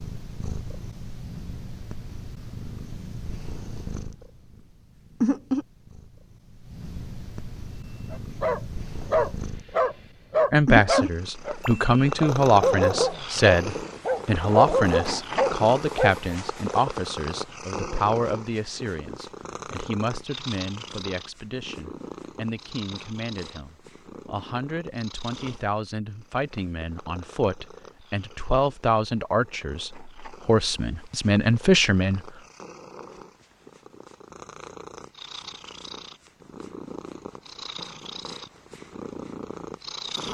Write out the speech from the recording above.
Ambassadors, who coming to Holofernes, said, and Holofernes called the captains and officers of the power of the Assyrians, and he mustered men for the expedition, and the king commanded him 120,000 fighting men on foot, and 12,000 archers, horsemen, and fishermen,